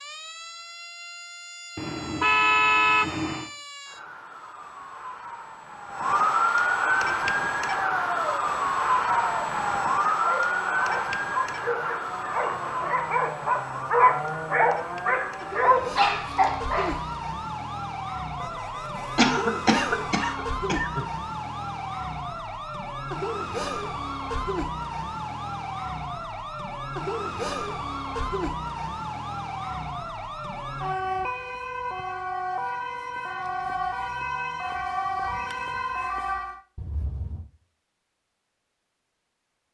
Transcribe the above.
(no speech)